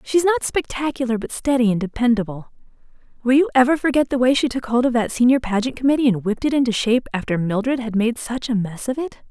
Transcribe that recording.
She's not spectacular but steady and dependable. Will you ever forget the way she took hold of that senior pageant committee and whipped it into shape after Mildred had made such a mess of it?